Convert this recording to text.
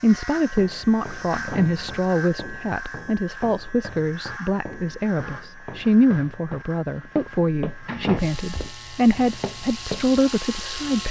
In spite of his smock frock and his straw wisped hat, and his false whiskers black as Erebus, she knew him for her brother. "Look for you," she panted, and had strolled over to the side